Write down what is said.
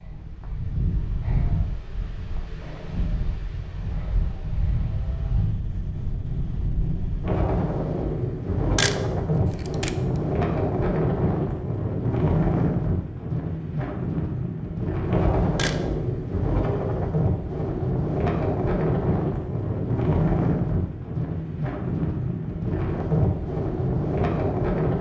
(no speech)